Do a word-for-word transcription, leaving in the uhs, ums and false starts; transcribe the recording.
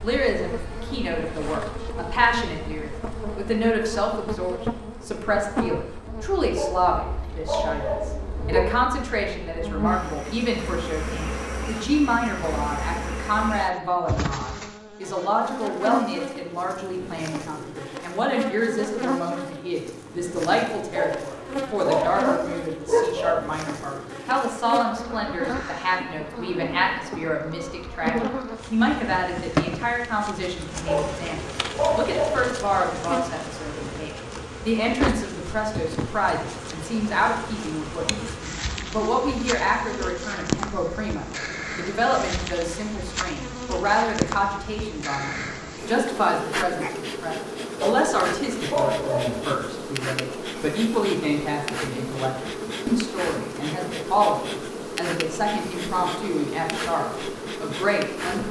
Lyra is a keynote of the work, a passionate lyric, with a note of self-absorption, suppressed feeling, truly Slavic, this shyness, and a concentration that is remarkable even for Chopin. The G minor ballade after Konrad Volokmann is a logical, well-knit, and largely planned composition. And what an irresistible moment to hit this delightful territory for the darker mood of the C-sharp minor part. How the solemn splendors of the half notes weave an atmosphere of mystic tragedy. He might have added that the entire composition contains examples. Look at the first bar of the boss episode of the page. The entrance of the presto surprises and seems out of keeping with what he is. But what we hear after the return of tempo primo, the development of those simple strains, or rather the cogitations on them, justifies the presence of the presto. A less artistic version than the first, but equally fantastic and intellectual, story, and has the quality, as of the second impromptu in F sharp, of great,